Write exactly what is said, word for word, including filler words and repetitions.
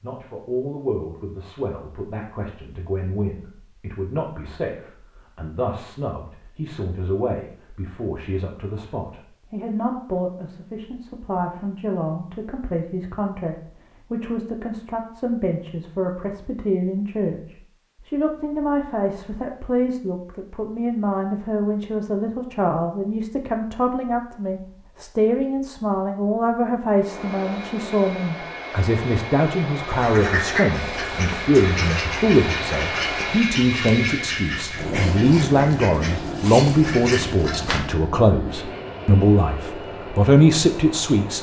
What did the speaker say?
Not for all the world would the swell put that question to Gwen Wynne. It would not be safe, and thus snubbed, he saunters away before she is up to the spot. He had not bought a sufficient supply from Geelong to complete his contract, which was to construct some benches for a Presbyterian church. She looked into my face with that pleased look that put me in mind of her when she was a little child and used to come toddling up to me, staring and smiling all over her face the moment she saw me. As if misdoubting his power of restraint and fearing to make a fool of himself, he too feigns excuse and leaves Llangorren long before the sports come to a close. Noble life not only sipped its sweets,